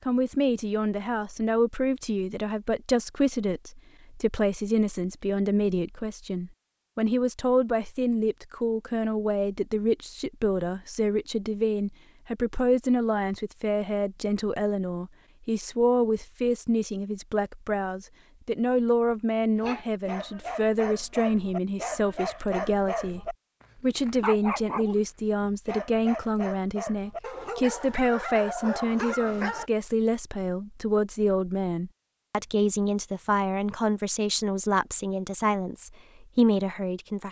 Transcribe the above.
Come with me to yonder house, and I will prove to you that I have but just quitted it," to place his innocence beyond immediate question. When he was told by thin lipped, cool Colonel Wade that the rich shipbuilder, Sir Richard Devine, had proposed an alliance with fair haired, gentle Elinor, he swore with fierce knitting of his black brows that no law of man nor heaven should further restrain him in his selfish prodigality. Richard Devine gently loosed the arms that again clung around his neck, kissed the pale face, and turned his own, scarcely less pale, towards the old man. Gazing into the fire, and conversation was lapsing into silence, he made a hurried confession.